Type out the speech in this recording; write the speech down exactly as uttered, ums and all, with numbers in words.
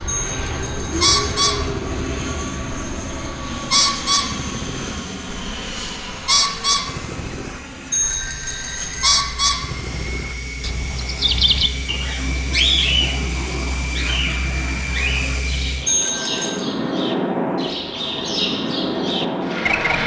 (no speech)